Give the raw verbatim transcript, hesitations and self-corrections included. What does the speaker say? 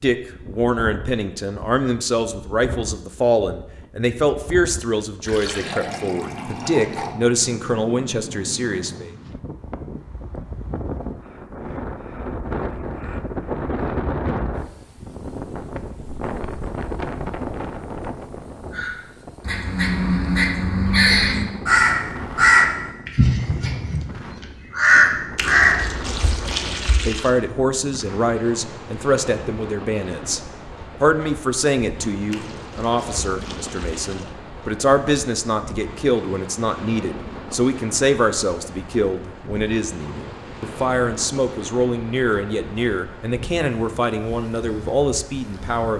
Dick, Warner, and Pennington armed themselves with rifles of the fallen, and they felt fierce thrills of joy as they crept forward. But Dick, noticing Colonel Winchester's serious fate, they fired at horses and riders and thrust at them with their bayonets. Pardon me for saying it to you, an officer, Mister Mason, but it's our business not to get killed when it's not needed, so we can save ourselves to be killed when it is needed. The fire and smoke was rolling nearer and yet nearer, and the cannon were fighting one another with all the speed and power of